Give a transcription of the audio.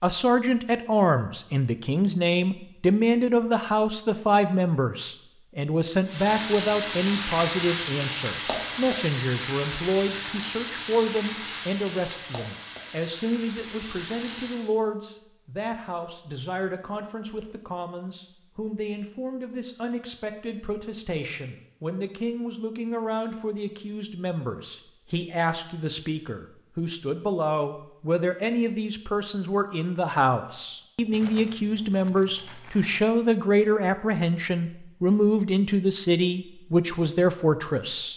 A serjeant at arms in the king's name, demanded of the house the 5 members, and was sent back without any positive answer. Messengers were employed to search for them, and arrest them. As soon as it was presented to the lords, that house desired a conference with the commons, whom they informed of this unexpected protestation. When the king was looking around for the accused members, he asked the speaker, who stood below, whether any of these persons were in the house. Evening the accused members, to show the greater apprehension, removed into the city, which was their fortress.